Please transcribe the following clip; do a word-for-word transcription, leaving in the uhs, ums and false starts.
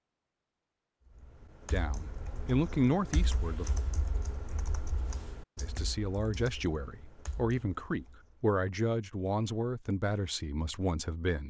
Down, and looking northeastward to see a large estuary, or even creek, where I judged Wandsworth and Battersea must once have been.